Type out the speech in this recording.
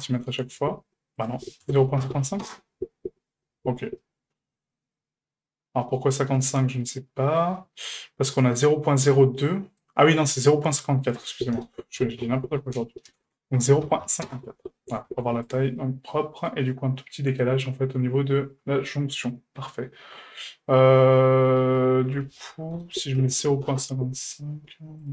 se mettre à chaque fois. Bah non, 0.55. Ok. Alors pourquoi 55, je ne sais pas. Parce qu'on a 0.02. Ah oui, non, c'est 0.54, excusez-moi. Je dis n'importe quoi aujourd'hui. Donc 0.54. Voilà, pour avoir la taille donc propre. Et du coup, un tout petit décalage en fait au niveau de la jonction. Parfait. Du coup, si je mets 0.55...